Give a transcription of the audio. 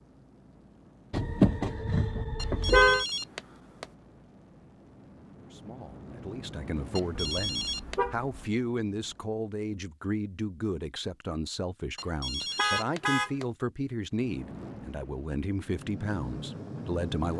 Small, at least I can afford to lend. How few in this cold age of greed do good except on selfish grounds. But I can feel for Peter's need, and I will lend him £50. It led to my